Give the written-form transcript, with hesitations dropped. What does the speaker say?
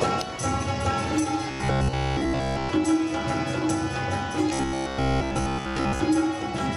(no speech)